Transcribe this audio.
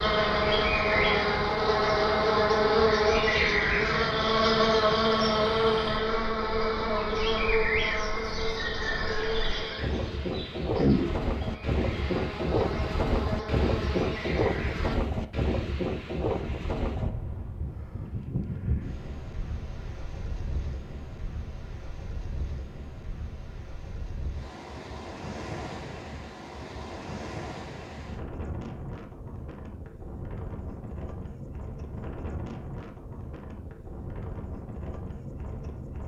(no speech)